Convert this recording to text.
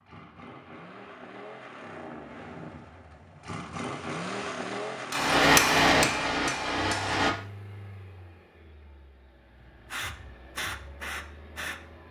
(no speech)